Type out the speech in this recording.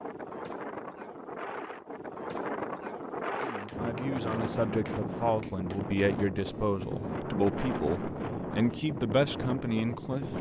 My views on the subject of Falkland will be at your disposal, people, and keep the best company in Cliff.